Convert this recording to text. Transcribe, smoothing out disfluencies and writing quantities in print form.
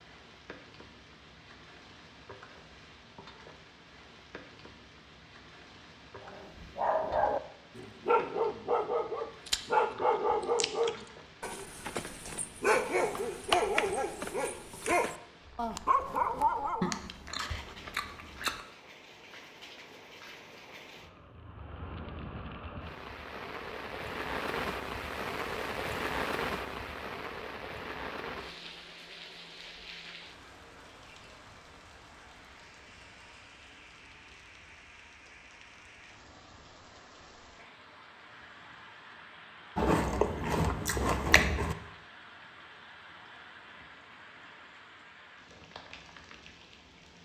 (no speech)